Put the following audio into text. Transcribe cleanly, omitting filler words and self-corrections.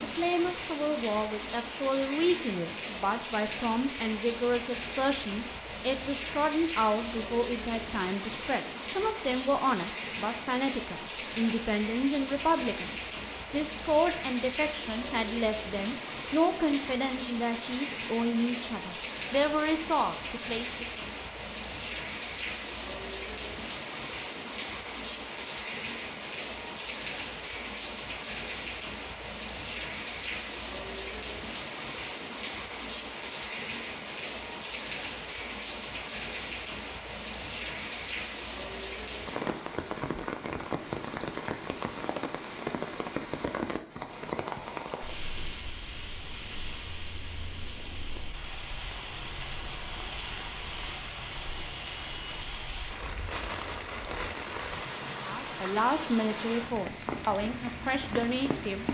The flame of civil war was a full rekindled, but by prompt and vigorous exertion it was trodden out before it had time to spread. Some of them were honest, but fanatical, independents and republicans. Discord and defection had left them no confidence in their chiefs or in each other. They were resolved to place the a large military force, allowing a fresh donative